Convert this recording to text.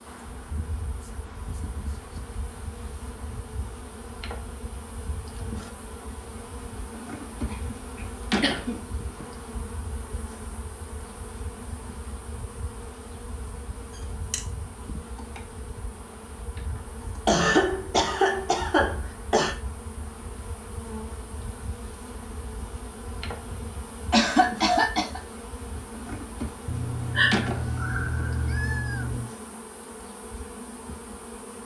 (no speech)